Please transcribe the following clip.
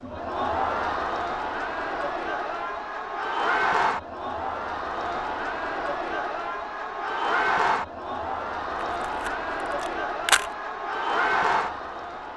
(no speech)